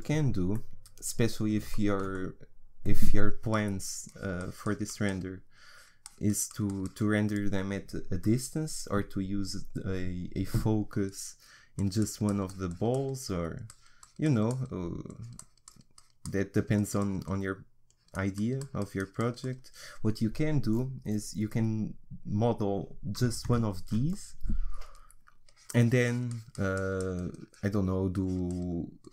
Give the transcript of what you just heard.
can do, especially if your plans for this render is to render them at a distance, or to use a focus in just one of the balls, or you know, that depends on your idea of your project. What you can do is you can model just one of these, and then I don't know, do